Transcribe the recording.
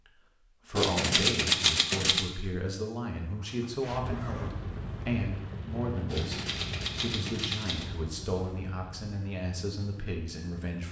For all the day she was forced to appear as the lion whom she had so often held, and, more than this, she was the giant who had stolen the oxen and the asses and the pigs in revenge